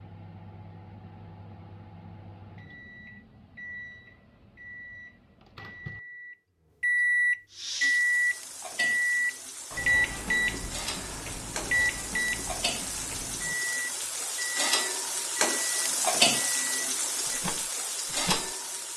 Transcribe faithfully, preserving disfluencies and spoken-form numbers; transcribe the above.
(no speech)